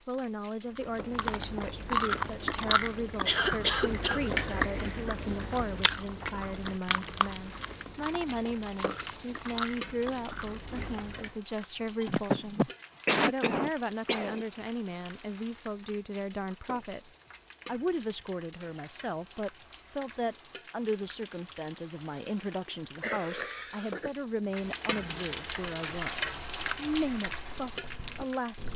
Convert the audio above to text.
Will our knowledge of the organization which produced such terrible results serve to increase rather than to lessen the horror which it inspired in the minds of men? Money, money, money. Miss Maggie threw out both her hands as a gesture of repulsion. I don't care about knuckling under to any man, as these folk do to their darned profits. I would have escorted her myself, but felt that, under the circumstances of my introduction to the house, I had better remain unobserved where I was. Name it, but, alas,